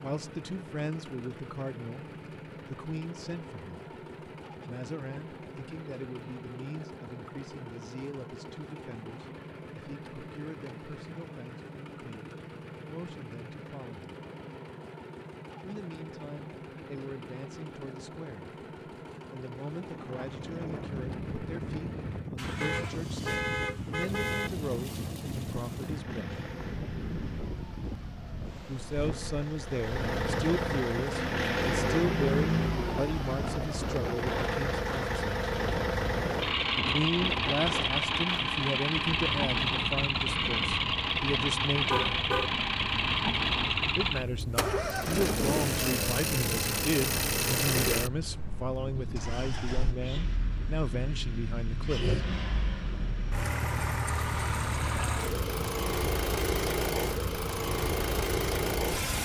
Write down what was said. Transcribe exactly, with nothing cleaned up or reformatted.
Whilst the two friends were with the cardinal, the queen sent for him. Mazarin, thinking that it would be the means of increasing the zeal of his two defenders if he procured them personal thanks from the queen, motioned them to follow him. In the meantime, they were advancing toward the square, and the moment the coadjutor and the curate put their feet on the first church step, the men within rose and proffered his breath. Rousseau's son was there, still furious, and still bearing the bloody marks of his struggle with the king's officers. The queen at last asked him if he had anything to add to the fine discourse he had just made to them. "It matters not. He was wrong to reply to him as he did," continued Aramis, following with his eyes the young man, now vanishing behind the cliff.